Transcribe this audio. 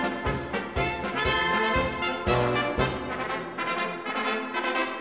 (no speech)